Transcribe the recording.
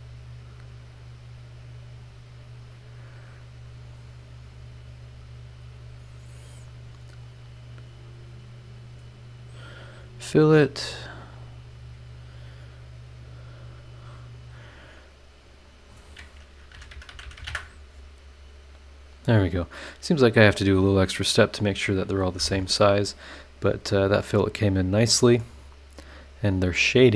Fill it. There we go. Seems like I have to do a little extra step to make sure that they're all the same size, but that fillet came in nicely, and they're shaded.